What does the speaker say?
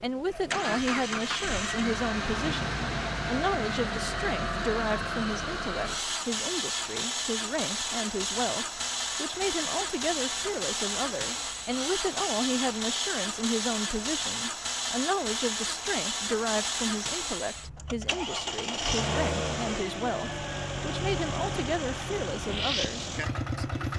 and with it all he had an assurance in his own position, a knowledge of the strength derived from his intellect, his industry, his rank, and his wealth, which made him altogether fearless of others, and with it all he had an assurance in his own position, a knowledge of the strength derived from his intellect, his industry, his rank, and his wealth, which made him altogether fearless of others.